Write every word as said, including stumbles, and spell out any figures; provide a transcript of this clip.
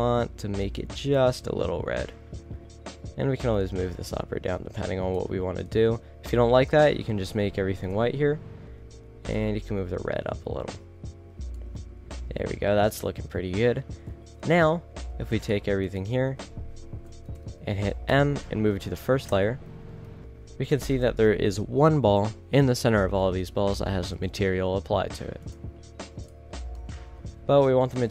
want to make it just a little red. And we can always move this up or down depending on what we want to do. If you don't like that, you can just make everything white here. And you can move the red up a little. There we go, that's looking pretty good. Now, if we take everything here and hit M and move it to the first layer, we can see that there is one ball in the center of all of these balls that has some material applied to it. But we want the material